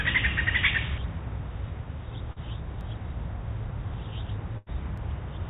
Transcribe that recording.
(no speech)